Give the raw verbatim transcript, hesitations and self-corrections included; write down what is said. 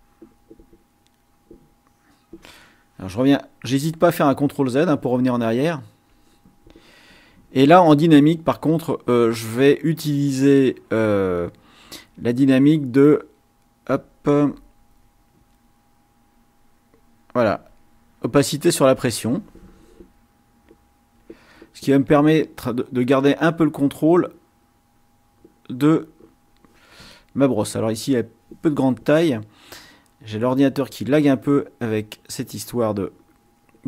Alors je reviens, j'hésite pas à faire un contrôle Z hein, pour revenir en arrière. Et là en dynamique par contre euh, je vais utiliser euh, la dynamique de hop, euh, voilà, opacité sur la pression. Ce qui va me permettre de garder un peu le contrôle de ma brosse. Alors ici il y a peu de grande taille. J'ai l'ordinateur qui lag un peu avec cette histoire de